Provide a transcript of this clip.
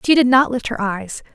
She did not lift her eyes.